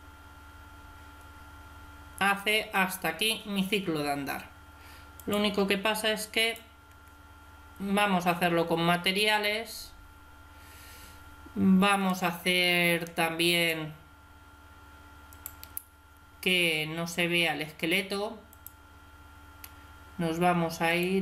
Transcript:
hace hasta aquí mi ciclo de andar. Lo único que pasa es que vamos a hacerlo con materiales, vamos a hacer también que no se vea el esqueleto, nos vamos a ir